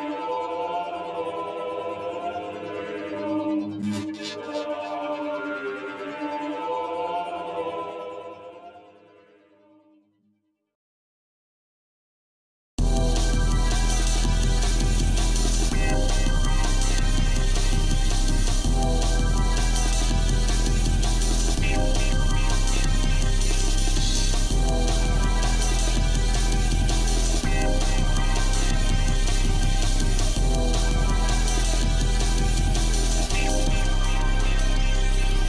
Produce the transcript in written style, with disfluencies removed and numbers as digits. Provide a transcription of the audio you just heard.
(no speech)